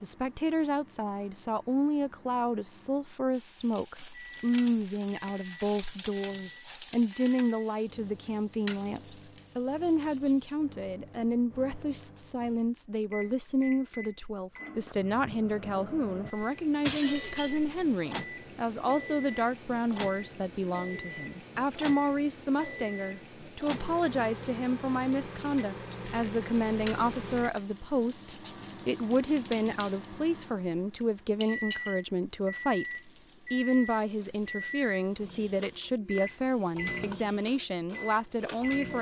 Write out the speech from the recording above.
The spectators outside saw only a cloud of sulphurous smoke oozing out of both doors and dimming the light of the camping lamps. 11 had been counted, and in breathless silence they were listening for the 12th. This did not hinder Calhoun from recognizing his cousin Henry, as also the dark brown horse that belonged to him. After Maurice the mustanger, to apologize to him for my misconduct. As the commanding officer of the post, it would have been out of place for him to have given encouragement to a fight, even by his interfering to see that it should be a fair one. Examination lasted only for